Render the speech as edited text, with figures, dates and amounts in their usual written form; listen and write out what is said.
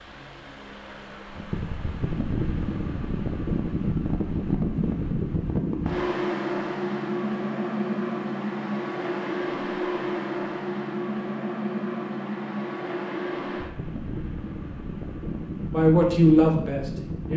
By what you love best.